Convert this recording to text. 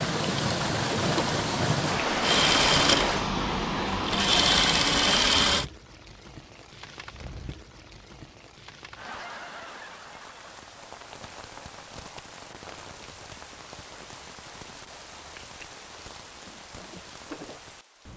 (no speech)